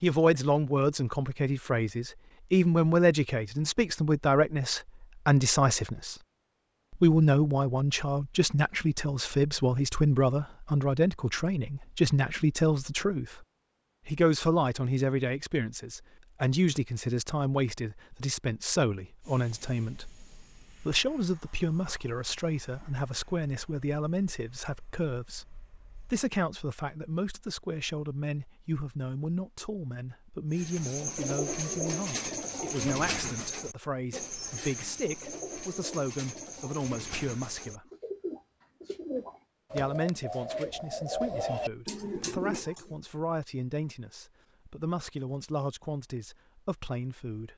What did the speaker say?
He avoids long words and complicated phrases, even when well educated, and speaks them with directness and decisiveness. We will know why one child just naturally tells fibs while his twin brother, under identical training, just naturally tells the truth. He goes for light on his everyday experiences and usually considers time wasted that is spent solely on entertainment. The shoulders of the pure muscular are straighter and have a squareness where the alimentives have curves. This accounts for the fact that most of the square-shouldered men you have known were not tall men, but medium or below medium in height. It was no accident that the phrase "big stick" was the slogan of an almost pure muscular. The alimentive wants richness and sweetness in food. The thoracic wants variety and daintiness, but the muscular wants large quantities of plain food.